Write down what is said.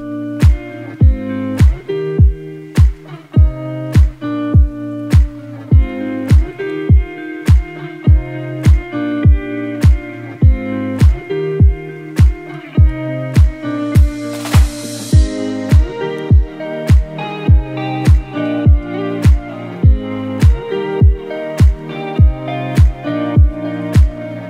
(no speech)